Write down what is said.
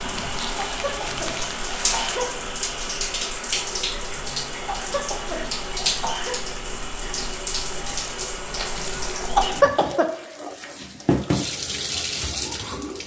(no speech)